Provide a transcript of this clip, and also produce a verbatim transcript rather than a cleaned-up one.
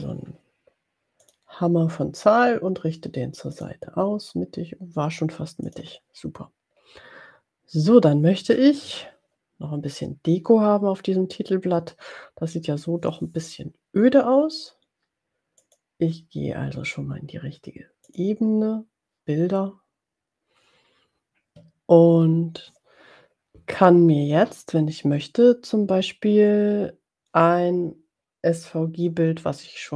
so einen Hammer von Zahl und richte den zur Seite aus. Mittig, war schon fast mittig. Super. So, dann möchte ich noch ein bisschen Deko haben auf diesem Titelblatt. Das sieht ja so doch ein bisschen öde aus. Ich gehe also schon mal in die richtige Ebene, Bilder, und kann mir jetzt, wenn ich möchte, zum Beispiel ein S V G-Bild, was ich schon